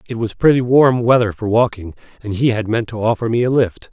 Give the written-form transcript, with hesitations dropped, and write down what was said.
It was pretty warm weather for walking, and he had meant to offer me a lift.